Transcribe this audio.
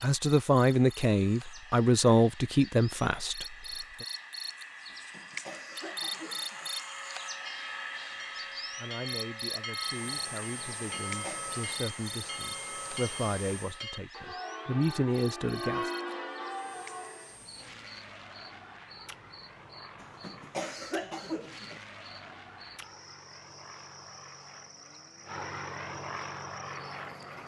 As to the 5 in the cave, I resolved to keep them fast. And I made the other 2 carry provisions to a certain distance, where Friday was to take them. The mutineers stood aghast.